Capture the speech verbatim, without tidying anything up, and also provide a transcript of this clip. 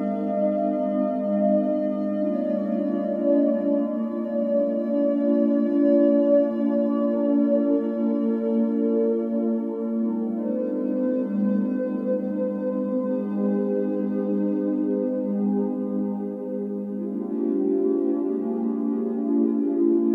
(no speech)